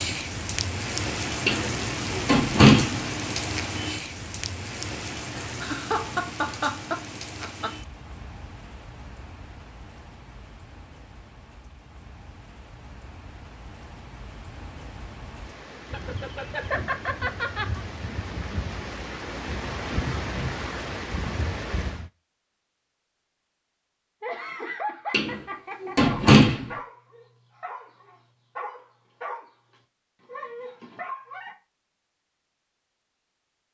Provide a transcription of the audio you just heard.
(no speech)